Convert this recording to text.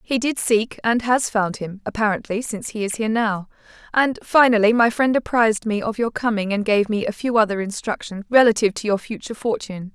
He did seek and has found him, apparently, since he is here now. And finally, my friend apprised me of your coming and gave me a few other instructions relative to your future fortune.